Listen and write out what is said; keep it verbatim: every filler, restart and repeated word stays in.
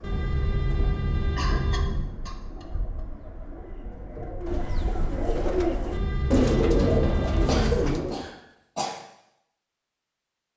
(no speech)